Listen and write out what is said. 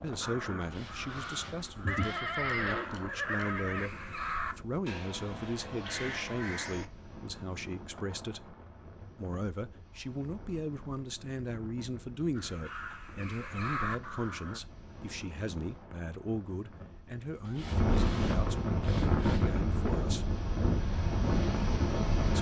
As a social matter, she was disgusted with her for following up the rich landowner, throwing herself at his head so shamelessly, was how she expressed it. Moreover, she will not be able to understand our reason for doing so, and her own bad conscience, if she has any, bad or good, and her own fears and doubts will gain for us.